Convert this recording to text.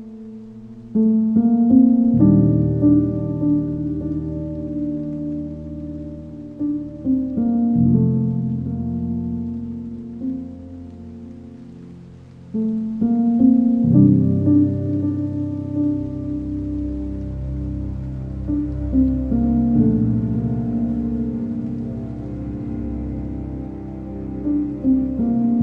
(no speech)